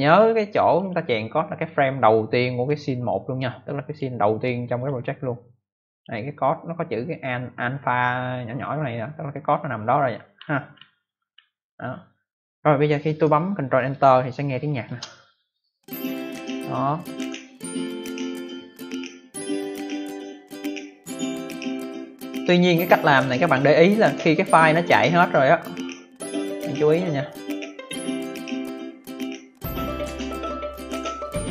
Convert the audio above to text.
Nhớ cái chỗ chúng ta chèn code là cái frame đầu tiên của cái scene 1 luôn nha, tức là cái scene đầu tiên trong cái project luôn. Này cái code nó có chữ cái alpha nhỏ nhỏ này nè, tức là cái code nó nằm đó rồi ha. Đó. Rồi bây giờ khi tôi bấm Ctrl Enter thì sẽ nghe tiếng nhạc nè. Đó. Tuy nhiên cái cách làm này các bạn để ý là khi cái file nó chạy hết rồi á, chú ý nha.